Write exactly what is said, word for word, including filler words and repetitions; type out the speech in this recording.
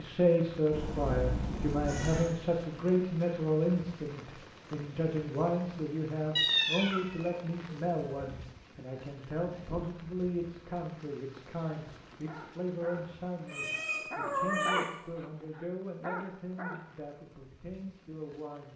Say, Sir Squire, do you mind having such a great natural instinct in judging wines that you have only to let me smell one, and I can tell positively its country, its kind, its flavor and soundness. You can't wait till you go and everything that it pertains to a wine.